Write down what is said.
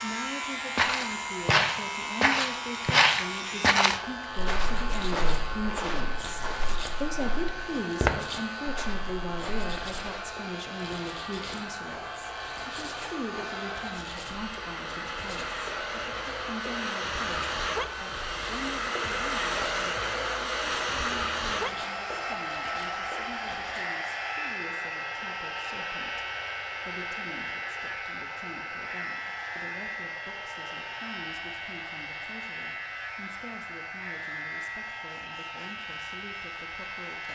Now it is apparent here that the angle of reflection is made equal to the angle of incidence. Those are good clues, but unfortunately, while there, I taught Spanish only on the few consulates. It is true that the lieutenant had not gone to the palace, but the captain general said that when they had surrendered it was the first time he had been there under storms, and he suddenly became as furious as a tempered serpent. The lieutenant had stepped on the tyrannical guard, with a wealth of boxes and crowns which came from the treasury, and scarcely acknowledging the respectful and deferential salute of the procurator